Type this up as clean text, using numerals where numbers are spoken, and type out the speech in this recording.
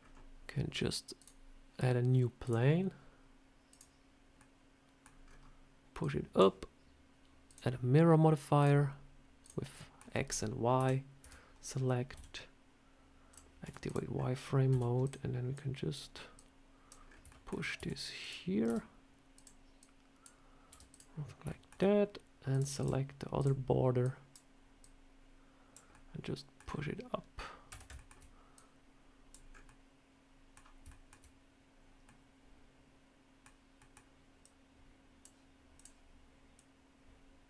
Can just add a new plane, push it up, add a mirror modifier with X and Y, select, activate wireframe mode, and then we can just push this here, like that, and select the other border and just push it up.